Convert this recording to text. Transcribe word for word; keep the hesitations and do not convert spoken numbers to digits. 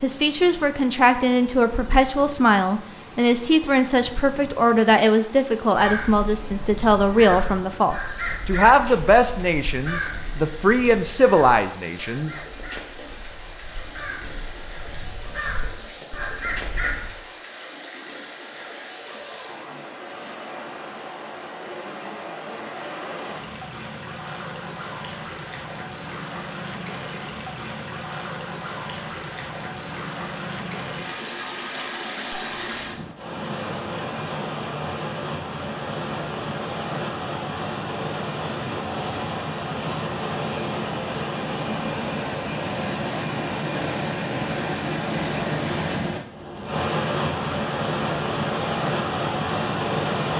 His features were contracted into a perpetual smile, and his teeth were in such perfect order that it was difficult at a small distance to tell the real from the false. To have the best nations, the free and civilized nations,